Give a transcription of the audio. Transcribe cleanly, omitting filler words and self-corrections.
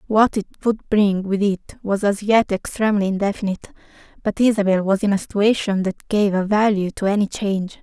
What it would bring with it was as yet extremely indefinite, but Isabel was in a situation that gave a value to any change.